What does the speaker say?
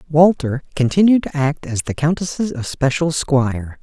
Walter continued to act as the Countess's especial squire.